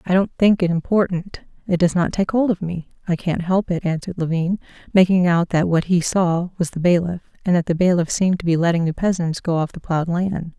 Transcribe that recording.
I don't think it important. It does not take hold of me. I can't help it, answered Levin, making out that what he saw was the bailiff, and that the bailiff seemed to be letting the peasants go off the plowed land.